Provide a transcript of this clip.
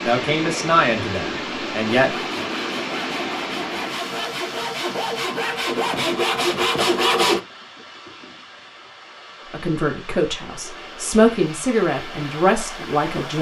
Now Cain is nigh unto them, and yet a converted coach house, smoking a cigarette and dressed like a